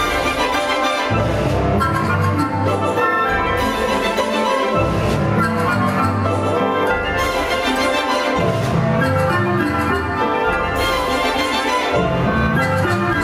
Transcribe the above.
(no speech)